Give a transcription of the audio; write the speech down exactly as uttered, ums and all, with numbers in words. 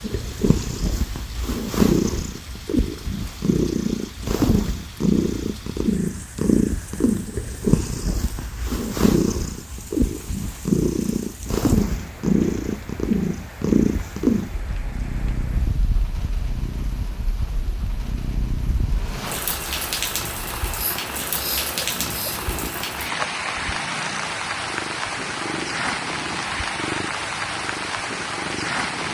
(no speech)